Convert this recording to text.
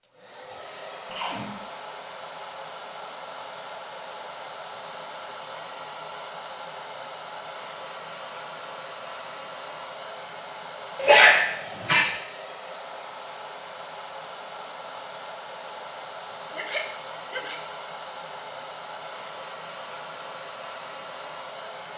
(no speech)